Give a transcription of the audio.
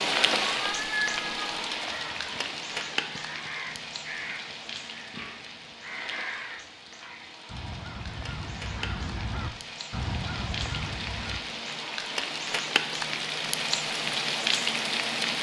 (no speech)